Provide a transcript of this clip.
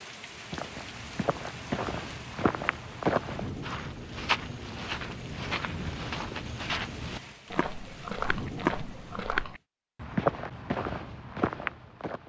(no speech)